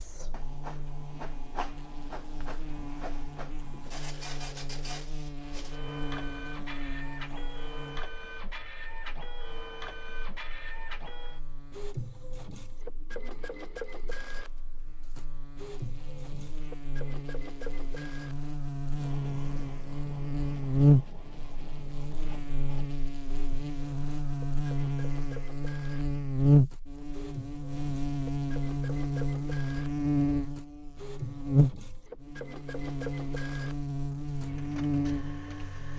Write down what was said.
(no speech)